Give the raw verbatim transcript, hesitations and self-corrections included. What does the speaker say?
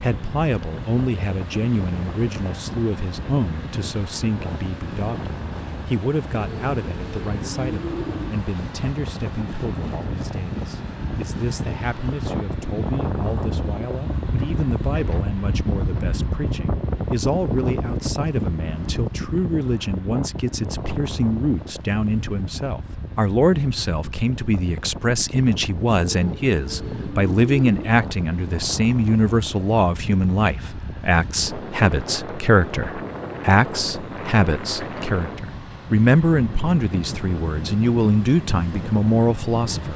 Had Pliable only had a genuine and original slough of his own to sow sink and be bedogded, he would have got out of it at the right side of it, and been a tender stepping pilgrim all his days. Is this the happiness you have told me all this while of? But even the Bible, and much more the best preaching, is all really outside of a man till true religion once gets its piercing roots down into himself. Our Lord himself came to be the express image he was and is by living and acting under this same universal law of human life: acts, habits, character. Acts, habits, character. Remember and ponder these three words, and you will in due time become a moral philosopher.